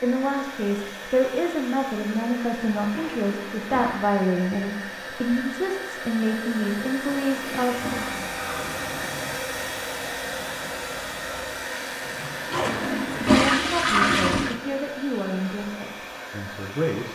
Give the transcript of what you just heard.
In the last case, there is a method of manifesting our interest without violating any. It consists in making these inquiries ourselves. I am happy to hear that you are enjoying it. And so Grace